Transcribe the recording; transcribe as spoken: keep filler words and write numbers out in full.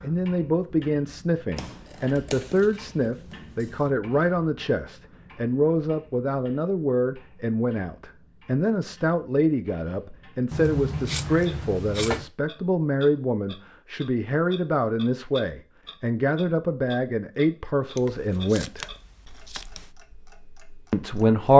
And then they both began sniffing, and at the third sniff they caught it right on the chest, and rose up without another word and went out. And then a stout lady got up and said it was disgraceful that a respectable married woman should be harried about in this way, and gathered up a bag and eight parcels and went. When hard